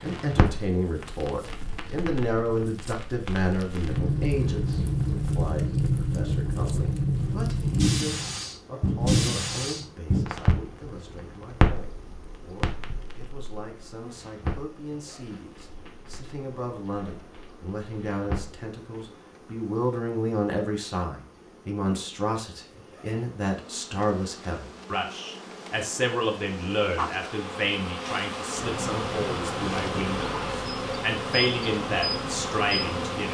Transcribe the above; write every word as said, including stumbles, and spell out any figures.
an entertaining retort in the narrow and deductive manner of the Middle Ages, replied Professor calmly. But here, upon your own basis, I will illustrate my point. Or it was like some cyclopean sea beast sitting above London and letting down its tentacles bewilderingly on every side, a monstrosity in that starless heaven. Rush, as several of them learned after vainly trying to slip some holes through my windows, and failing in that, striding to get